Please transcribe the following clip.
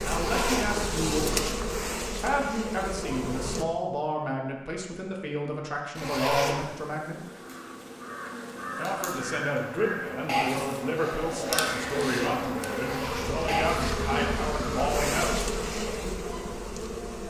Now let me ask you, have you ever seen a small bar magnet placed within the field of attraction of a large electromagnet? I offered to send out a good man to the old Liverpool Star story operator, throwing out high-powered bowling out.